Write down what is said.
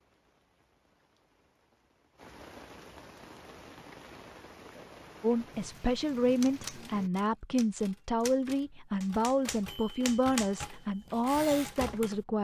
Own a special raiment and napkins and towelry and bowls and perfume burners and all else that was required.